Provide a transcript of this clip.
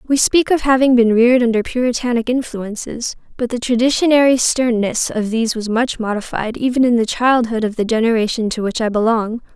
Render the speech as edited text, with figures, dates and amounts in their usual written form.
We speak of having been reared under Puritanic influences, but the traditionary sternness of these was much modified even in the childhood of the generation to which I belong.